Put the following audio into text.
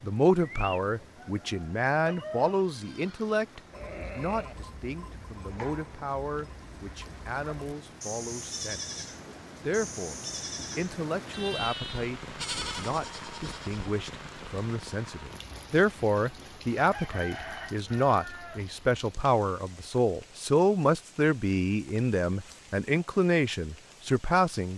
The motive power, which in man follows the intellect, is not distinct from the motive power which in animals follows sense. Therefore, intellectual appetite is not distinguished from the sensitive. Therefore, the appetite is not a special power of the soul. So must there be in them an inclination surpassing